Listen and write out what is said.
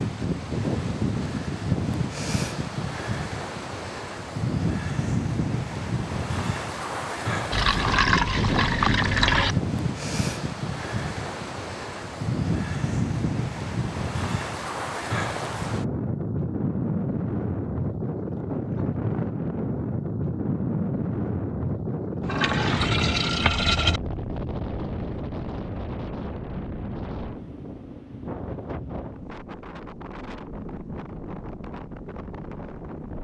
(no speech)